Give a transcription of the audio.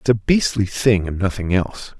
It's a beastly thing and nothing else.